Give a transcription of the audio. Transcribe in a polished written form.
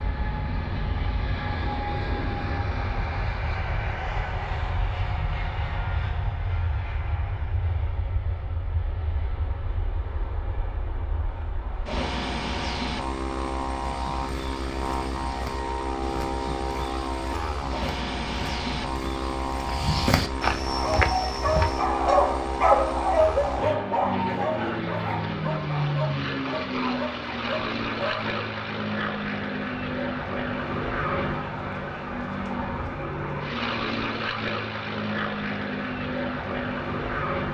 (no speech)